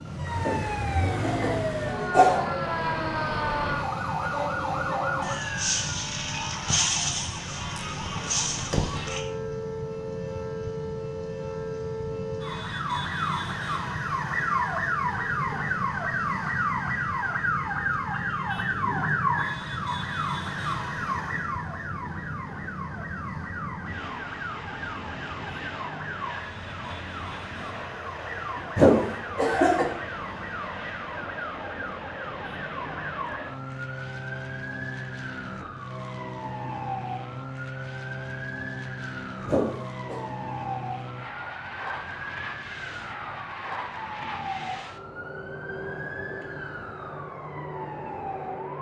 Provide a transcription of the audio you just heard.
(no speech)